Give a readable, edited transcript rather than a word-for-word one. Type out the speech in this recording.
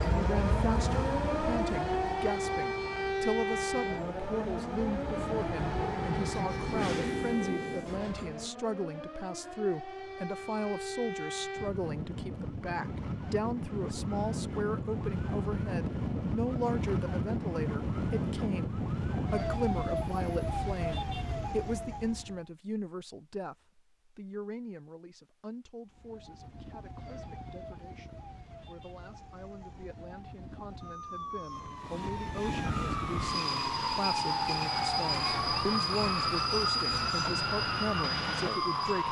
He ran faster, panting, gasping, till of a sudden the portals loomed before him, and he saw a crowd of frenzied Atlanteans struggling to pass through, and a file of soldiers struggling to keep them back. Down through a small square opening overhead, no larger than a ventilator, it came, a glimmer of violet flame. It was the instrument of universal death, the uranium release of untold forces of cataclysmic degradation. Where the last island of the Atlantean continent had been, only the ocean was to be seen, placid beneath the stars. Ben's lungs were bursting, and his heart hammering as if it would break